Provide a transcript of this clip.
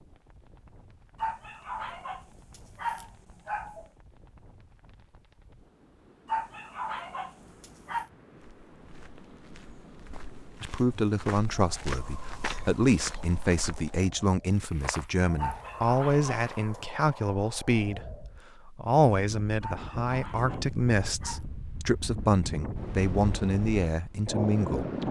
Proved a little untrustworthy, at least in face of the age-long infamous of Germany. Always at incalculable speed. Always amid the high Arctic mists. Strips of bunting, they wanton in the air, intermingle